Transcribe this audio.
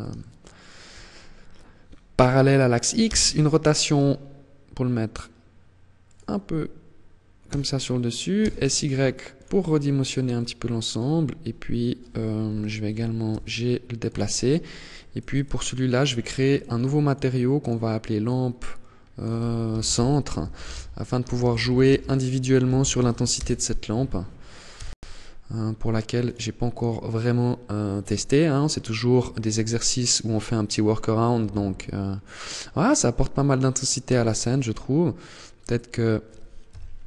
parallèle à l'axe X, une rotation pour le mettre un peu comme ça sur le dessus, SY pour redimensionner un petit peu l'ensemble, et puis je vais également G le déplacer, et puis pour celui-là je vais créer un nouveau matériau qu'on va appeler lampe centre, afin de pouvoir jouer individuellement sur l'intensité de cette lampe, pour laquelle j'ai pas encore vraiment testé, hein. C'est toujours des exercices où on fait un petit workaround, donc voilà, ça apporte pas mal d'intensité à la scène, je trouve. Peut-être que